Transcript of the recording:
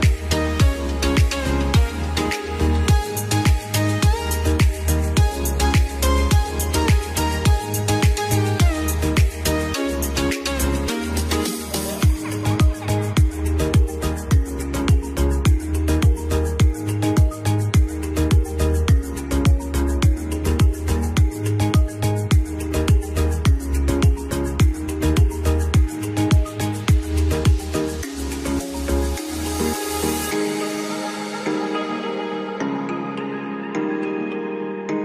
(no speech)